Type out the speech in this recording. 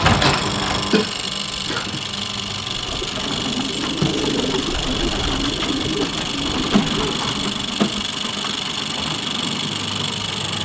(no speech)